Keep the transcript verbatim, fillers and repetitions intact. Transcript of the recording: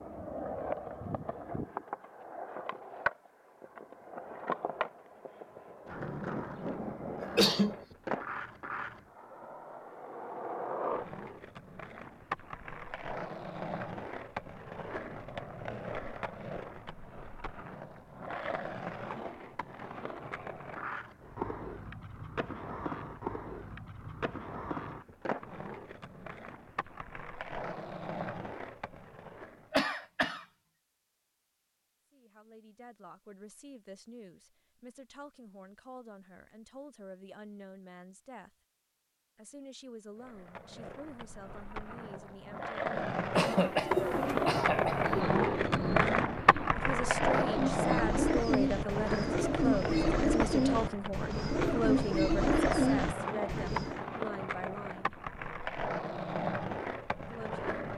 How Lady Dedlock would receive this news, Mister Tulkinghorn called on her and told her of the unknown man's death. As soon as she was alone, she threw herself on her knees in the empty room. It was a strange, sad story that the letter disclosed, as Mister Tulkinghorn, gloating over his success, read them, line by line.